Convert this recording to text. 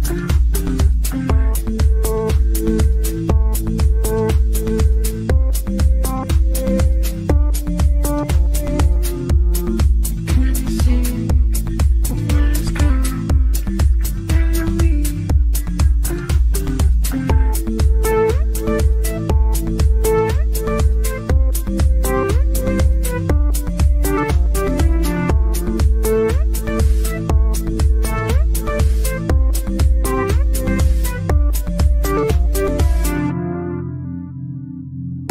(no speech)